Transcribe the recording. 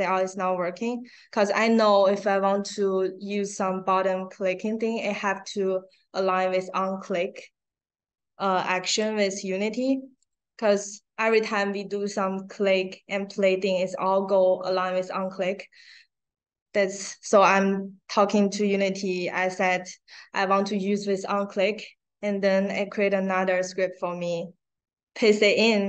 how it's not working, because I know if I want to use some bottom clicking thing, I have to align with on-click action with Unity, because every time we do some click and play thing, it's all go align with on-click. So I'm talking to Unity. I said I want to use with on-click, and then it create another script for me, paste it in,